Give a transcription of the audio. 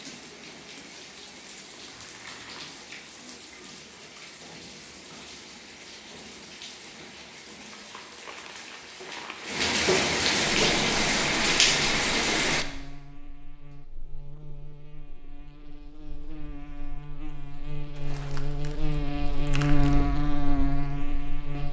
(no speech)